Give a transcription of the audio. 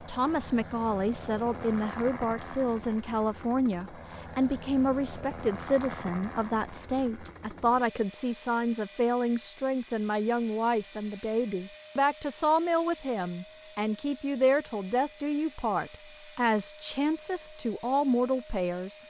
Thomas Macaulay settled in the Hobart Hills in California and became a respected citizen of that state. I thought I could see signs of failing strength in my young wife and the baby. Back to Sawmill with him, and keep you there till death do you part, as chanceth to all mortal pairs.